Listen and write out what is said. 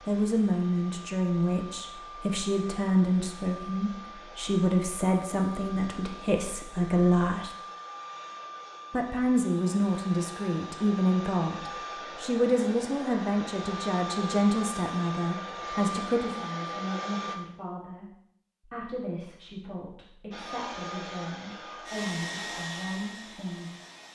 There was a moment during which, if she had turned and spoken, she would have said something that would hiss like a lash. But Pansy was not indiscreet, even in thought. She would as little have ventured to judge her gentle stepmother as to criticize her magnificent father. After this, she thought, accepted the journey only on one thing.